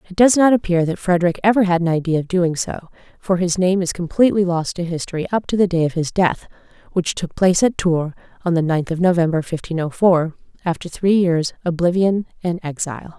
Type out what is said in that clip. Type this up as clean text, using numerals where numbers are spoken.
It does not appear that Frederick ever had an idea of doing so, for his name is completely lost to history up to the day of his death, which took place at Tours on the 9th of November 1504, after 3 years' oblivion and exile.